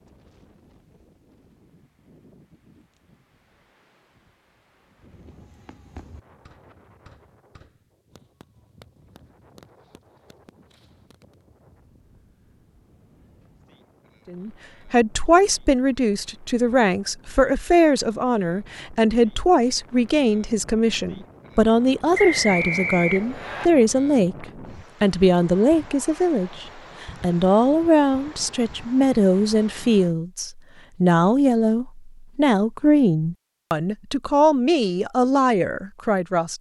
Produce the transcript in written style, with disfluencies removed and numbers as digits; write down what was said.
Had twice been reduced to the ranks for affairs of honor and had twice regained his commission. But on the other side of the garden there is a lake, and beyond the lake is a village, and all around stretch meadows and fields, now yellow, now green. "To call me a liar," cried Rostam.